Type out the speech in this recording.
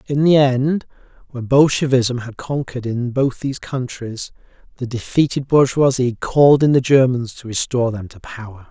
In the end, when Bolshevism had conquered in both these countries, the defeated bourgeoisie called in the Germans to restore them to power.